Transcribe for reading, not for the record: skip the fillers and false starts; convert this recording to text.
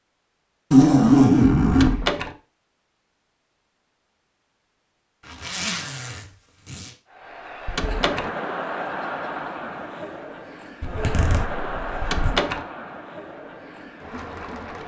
(no speech)